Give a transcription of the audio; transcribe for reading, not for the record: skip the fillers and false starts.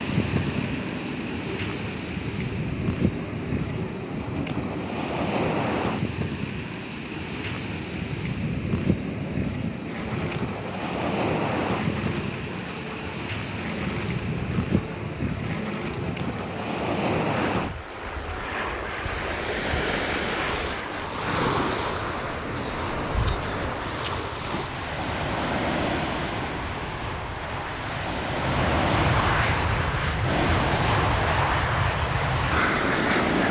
(no speech)